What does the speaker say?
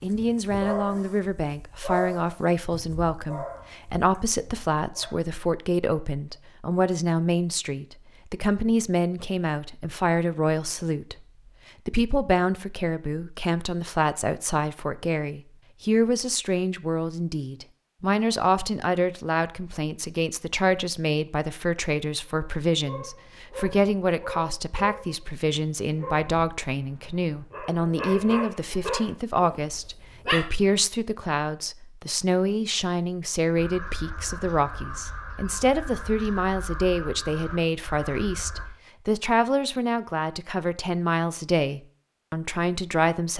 Indians ran along the riverbank, firing off rifles in welcome, and opposite the flats where the fort gate opened, on what is now Main Street, the company's men came out and fired a royal salute. The people bound for Caribou camped on the flats outside Fort Garry. Here was a strange world indeed. Miners often uttered loud complaints against the charges made by the fur traders for provisions, forgetting what it cost to pack these provisions in by dog train and canoe. And on the evening of the 15th of August, there pierced through the clouds the snowy, shining, serrated peaks of the Rockies. Instead of the 30 miles a day which they had made farther east, the travelers were now glad to cover 10 miles a day, on trying to dry themselves